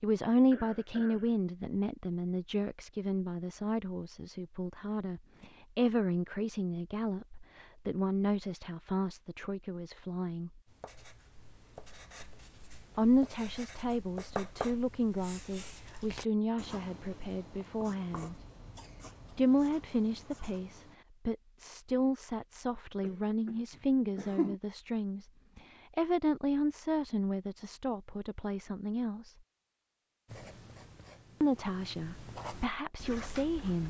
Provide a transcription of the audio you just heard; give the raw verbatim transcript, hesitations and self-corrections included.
It was only by the keener wind that met them and the jerks given by the side horses who pulled harder, ever increasing their gallop, that one noticed how fast the troika was flying. On Natásha's table stood two looking-glasses which Dunyásha had prepared beforehand. Dimmler had finished the piece, but still sat softly running his fingers over the strings, evidently uncertain whether to stop or to play something else. "Natásha, perhaps you'll see him,"